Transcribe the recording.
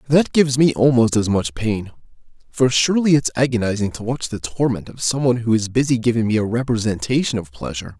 That gives me almost as much pain. For surely it's agonizing to watch the torment of someone who is busy giving me a representation of pleasure.